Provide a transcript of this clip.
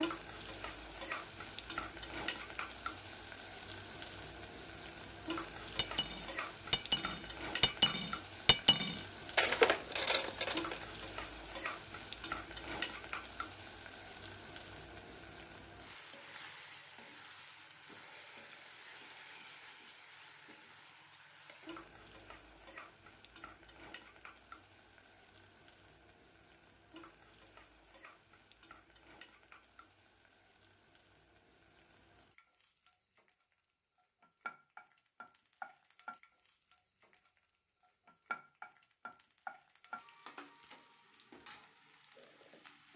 (no speech)